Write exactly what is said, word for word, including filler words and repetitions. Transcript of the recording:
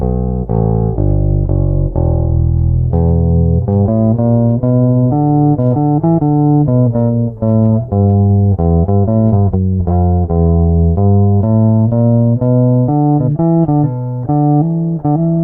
(no speech)